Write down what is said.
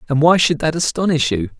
And why should that astonish you?